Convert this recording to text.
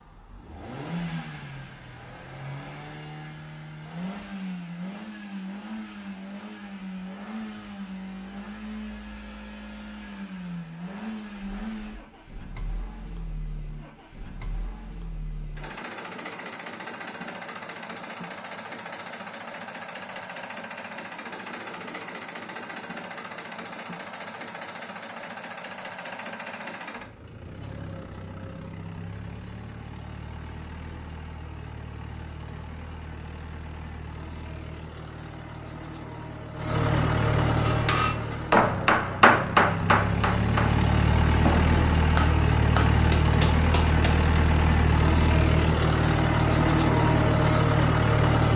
(no speech)